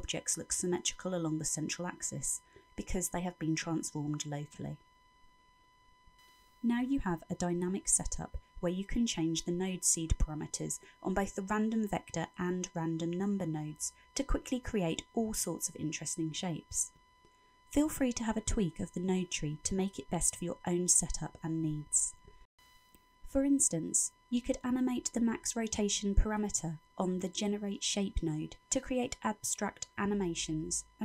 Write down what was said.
objects look symmetrical along the central axis because they have been transformed locally. Now you have a dynamic setup where you can change the node seed parameters on both the random vector and random number nodes to quickly create all sorts of interesting shapes. Feel free to have a tweak of the node tree to make it best for your own setup and needs. For instance, you could animate the max rotation parameter on the Generate Shape node to create abstract animations